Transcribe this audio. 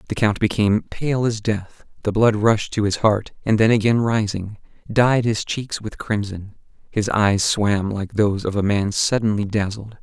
The Count became pale as death. The blood rushed to his heart, and then again rising, dyed his cheeks with crimson. His eyes swam like those of a man suddenly dazzled.